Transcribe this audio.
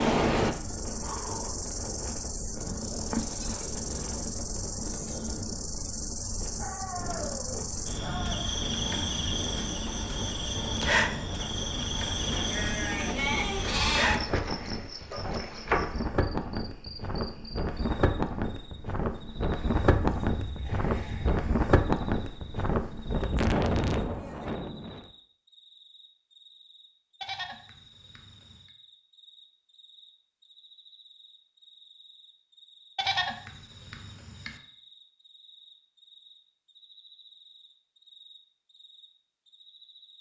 (no speech)